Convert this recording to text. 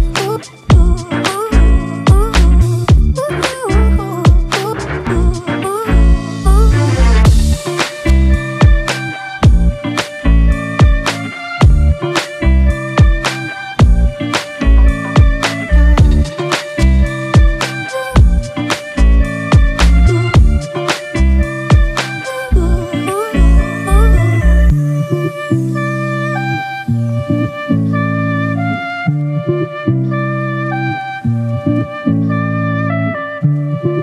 (no speech)